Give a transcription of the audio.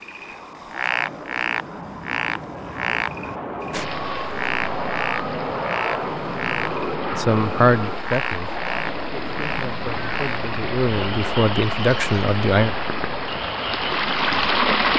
Some hard battles before the introduction of the iron.